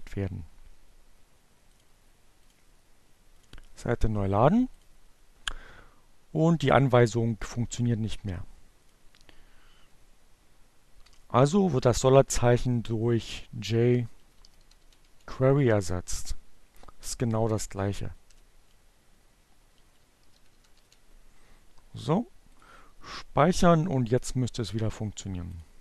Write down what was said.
werden. Seite neu laden und die Anweisung funktioniert nicht mehr. Also wird das Dollarzeichen durch jQuery ersetzt. Das ist genau das gleiche. So, speichern und jetzt müsste es wieder funktionieren.